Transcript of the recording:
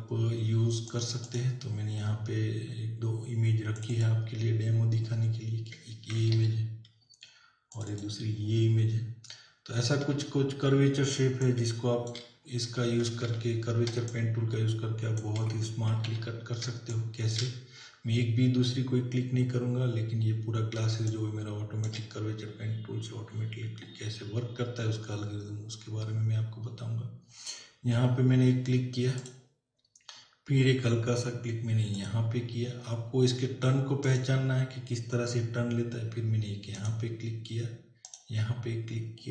Use कर सकते हैं। तो मैंने यहाँ पे 1-2 इमेज रखी है आपके लिए डेमो दिखाने के लिए। एक ये इमेज है और ये दूसरी ये इमेज है। तो ऐसा कुछ कर्वेचर शेप है जिसको आप इसका यूज़ करके, कर्वेचर पेन टूल का यूज़ करके आप बहुत ही स्मार्टली कट कर सकते हो। कैसे, मैं एक भी दूसरी कोई क्लिक नहीं करूँगा, लेकिन ये पूरा ग्लासेस जो है मेरा ऑटोमेटिक कर्वेचर पेन टूल से ऑटोमेटिकली कैसे वर्क करता है उसका एल्गोरिथम, उसके बारे में मैं आपको बताऊँगा। यहाँ पे मैंने एक क्लिक किया, फिर एक हल्का सा क्लिक मैंने यहाँ पे किया। आपको इसके टर्न को पहचानना है कि किस तरह से टर्न लेता है। फिर मैंने एक यहाँ पे क्लिक किया, यहाँ पे क्लिक किया।